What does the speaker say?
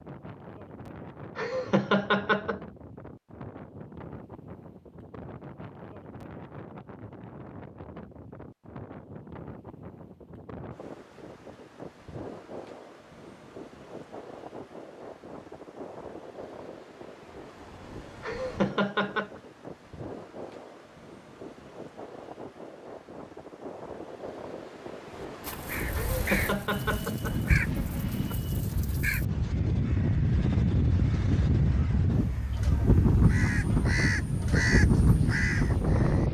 (no speech)